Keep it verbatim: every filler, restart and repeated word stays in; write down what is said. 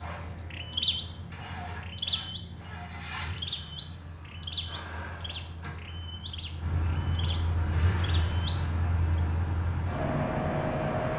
(no speech)